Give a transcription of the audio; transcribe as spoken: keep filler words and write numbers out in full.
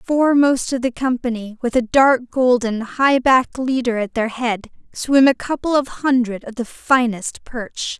Foremost of the company, with a dark golden, high-backed leader at their head, swim a couple of hundred of the finest perch.